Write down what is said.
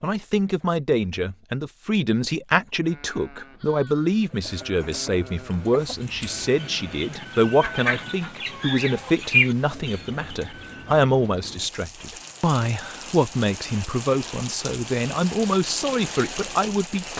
When I think of my danger and the freedoms he actually took, though I believe Mrs. Jervis saved me from worse, and she said she did, though what can I think, who was in a fit and knew nothing of the matter? I am almost distracted. Why, what makes him provoke one so then? I'm almost sorry for it, but I would be